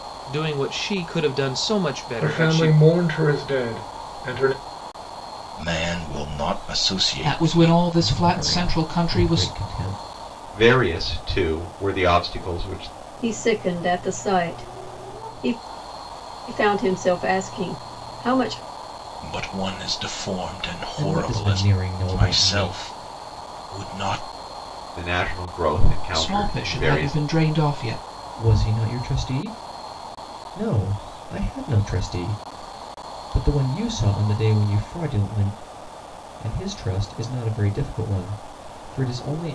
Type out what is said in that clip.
doing what she could have done so much better. Her family mourned her as dead, and her... Man will not associate... That was when all this flat central country was... Various, too, were the obstacles which... He sickened at the sight. He found himself asking, how much... But one as deformed and horrible as myself would not... The national growth encountered... Smallfish hadn't been drained off yet. Was he not your trustee? No, I had no trustee. But the one you saw on the day when you fraudulently... And his trust is not a very difficult one, for it is only